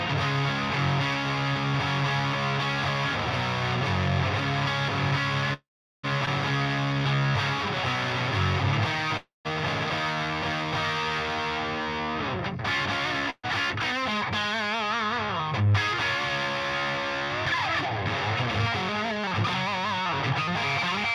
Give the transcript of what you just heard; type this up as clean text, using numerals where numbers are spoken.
(no speech)